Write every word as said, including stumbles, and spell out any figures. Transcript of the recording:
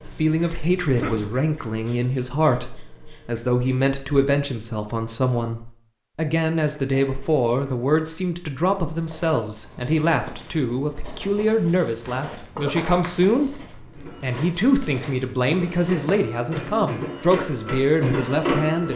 A feeling of hatred was rankling in his heart, as though he meant to avenge himself on someone. Again, as the day before, the words seemed to drop of themselves, and he laughed, too, a peculiar, nervous laugh. Will she come soon? And he too thinks me to blame because his lady hasn't come. Strokes his beard with his left hand